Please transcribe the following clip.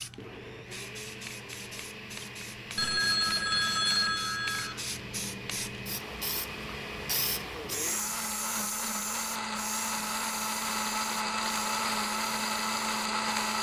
(no speech)